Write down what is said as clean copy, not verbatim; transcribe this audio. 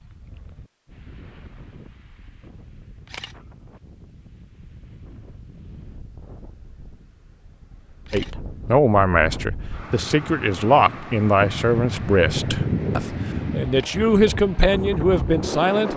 8. No, my master, the secret is locked in thy servant's breast. And that you, his companion, who have been silent,